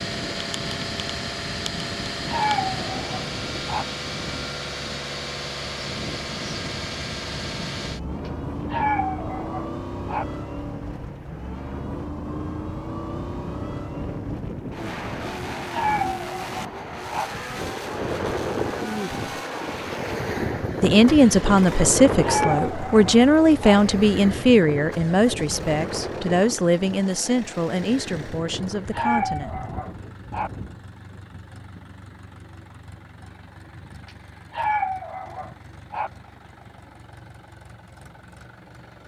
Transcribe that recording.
The Indians upon the Pacific Slope were generally found to be inferior in most respects to those living in the central and eastern portions of the continent.